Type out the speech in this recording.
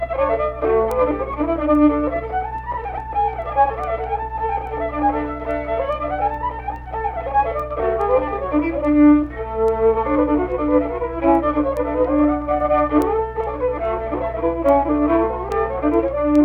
(no speech)